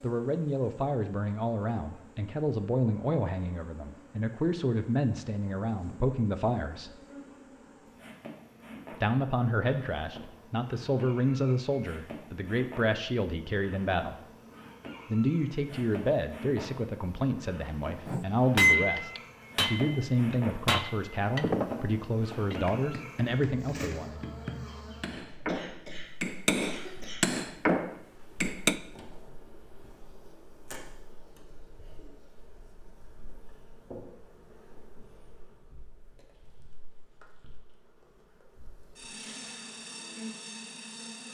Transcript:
There were red and yellow fires burning all around, and kettles of boiling oil hanging over them, and a queer sort of men standing around, poking the fires. Down upon her head crashed, not the silver rings of the soldier, but the great brass shield he carried in battle. "Then do you take to your bed, very sick with a complaint," said the henwife, "and I'll do the rest." He did the same thing with crops for his cattle, pretty clothes for his daughters, and everything else they wanted.